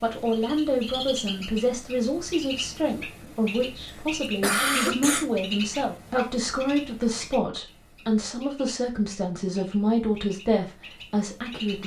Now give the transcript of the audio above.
But Orlando Brotherson possessed resources of strength, of which possibly he was not aware himself. I have described the spot and some of the circumstances of my daughter's death as accurately